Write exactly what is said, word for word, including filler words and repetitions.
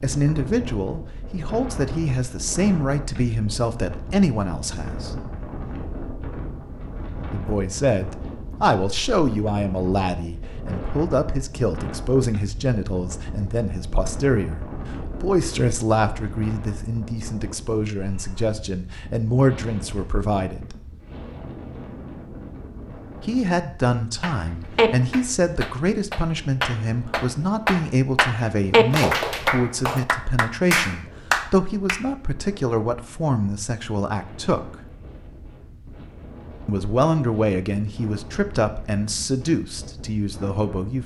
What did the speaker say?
As an individual, he holds that he has the same right to be himself that anyone else has. The boy said, "I will show you I am a laddie," and pulled up his kilt, exposing his genitals and then his posterior. Boisterous laughter greeted this indecent exposure and suggestion, and more drinks were provided. He had done time, and he said the greatest punishment to him was not being able to have a mate who would submit to penetration, though he was not particular what form the sexual act took. Was well underway again, he was tripped up and seduced, to use the hobo euphemism.